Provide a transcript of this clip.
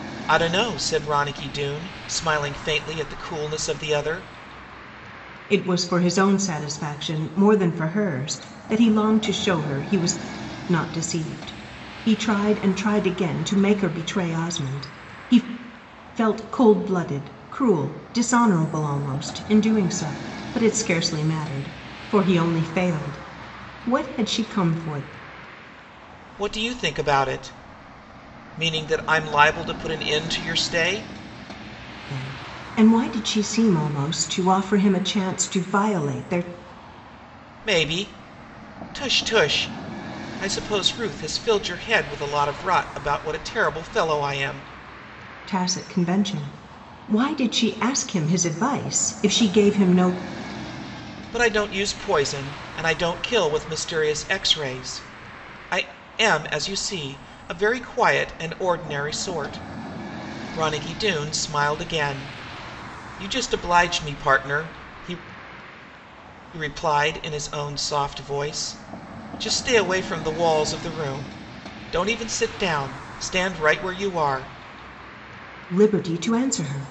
"I dunno," said Ronicky Doone, smiling faintly at the coolness of the other. It was for his own satisfaction, more than for hers, that he longed to show her he was not deceived. He tried and tried again to make her betray Osmond. He felt cold-blooded, cruel, dishonorable almost, in doing so, but it scarcely mattered, for he only failed. What had she come for? "What do you think about it? Meaning that I'm liable to put an end to your stay?" And why did she seem almost to offer him a chance to violate their... "Maybe. Tush, tush. I suppose Ruth has filled your head with a lot of rot about what a terrible fellow I am." Tacit convention. Why did she ask him his advice if she gave him no... "But I don't use poison, and I don't kill with mysterious X-rays. I am, as you see, a very quiet and ordinary sort." Ronicky Doone smiled again. "You just obliged me, partner," he replied in his own soft voice. "Just stay away from the walls of the room. Don't even sit down. Stand right where you are." Liberty to answer her.